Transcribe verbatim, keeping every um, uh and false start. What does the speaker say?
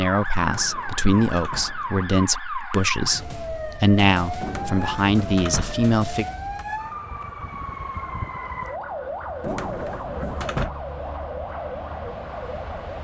narrow pass between the oaks were dense bushes, and now, from behind these, a female figure